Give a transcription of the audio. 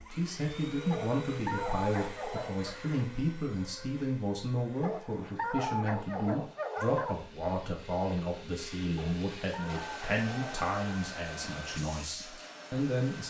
She said he didn't want to be a pirate because killing people and stealing was no work for the fishermen to do. Drop of water falling off the ceiling would have made 10 times as much noise. And then